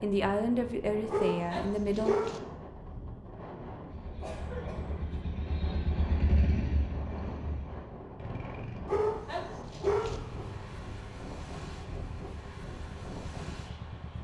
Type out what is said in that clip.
in the island of Erythea in the middle.